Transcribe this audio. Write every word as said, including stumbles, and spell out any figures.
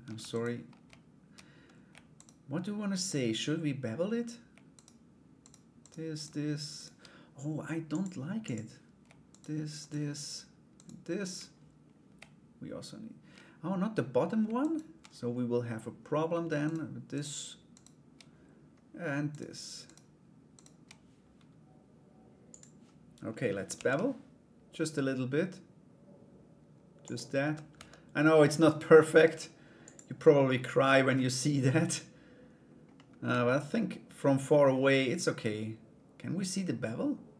I'm sorry. What do you want to say? Should we bevel it? This, this. Oh, I don't like it. This, this, this. We also need... Oh, not the bottom one? So we will have a problem then with this and this. Okay, let's bevel. Just a little bit. Just that. I know it's not perfect. You probably cry when you see that. Uh, but I think from far away it's okay. Can we see the bevel?